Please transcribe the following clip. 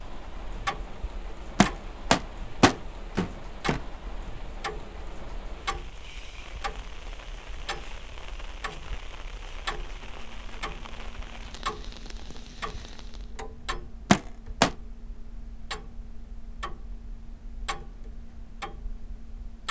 (no speech)